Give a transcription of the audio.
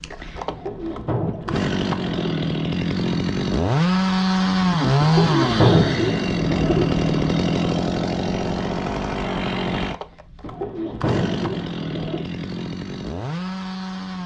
(no speech)